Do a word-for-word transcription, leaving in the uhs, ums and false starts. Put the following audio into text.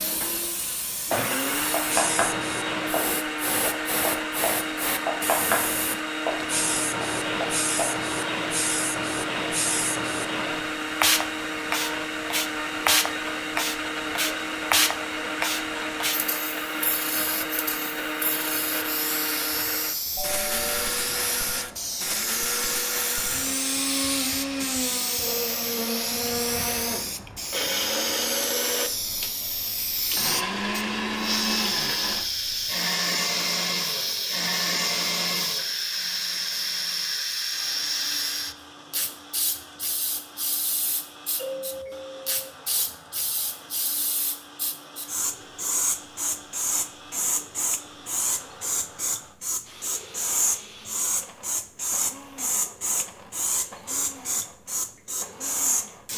(no speech)